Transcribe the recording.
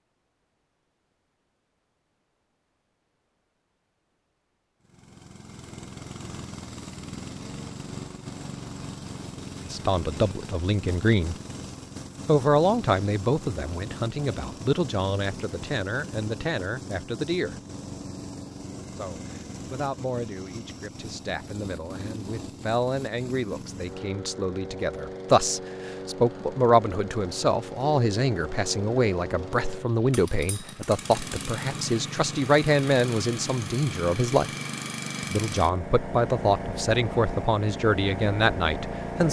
It's donned a doublet of Lincoln green. Over a long time they both of them went hunting about, Little John after the tanner, and the tanner after the deer. So, without more ado, each gripped his staff in the middle, and with fell and angry looks they came slowly together. Thus spoke Robin Hood to himself, all his anger passing away like a breath from the window pane at the thought that perhaps his trusty right-hand man was in some danger of his life. Little John, put by the thought of setting forth upon his journey again that night, and